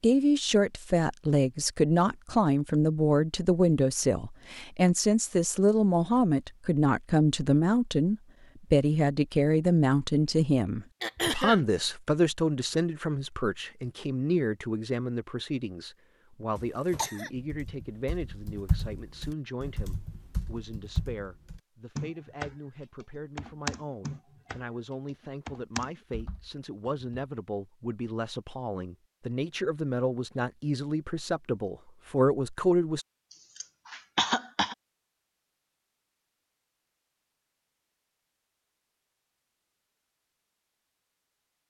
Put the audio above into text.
Davy's short, fat legs could not climb from the board to the window-sill, and since this little Mohammed could not come to the mountain, Betty had to carry the mountain to him. Upon this, Featherstone descended from his perch and came near to examine the proceedings, while the other two, eager to take advantage of the new excitement, soon joined him. Was in despair. The fate of Agnew had prepared me for my own, and I was only thankful that my fate, since it was inevitable, would be less appalling. The nature of the metal was not easily perceptible, for it was coated with